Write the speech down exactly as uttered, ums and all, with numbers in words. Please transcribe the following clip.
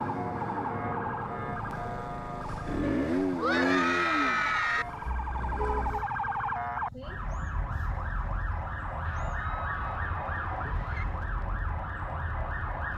(no speech)